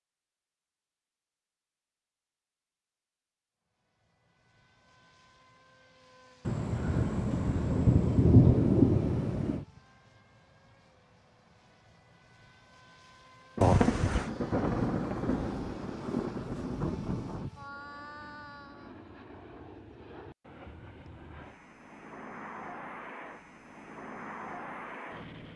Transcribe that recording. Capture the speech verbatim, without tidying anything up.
(no speech)